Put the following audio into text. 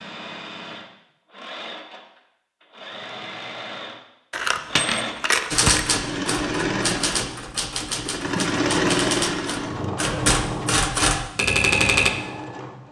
(no speech)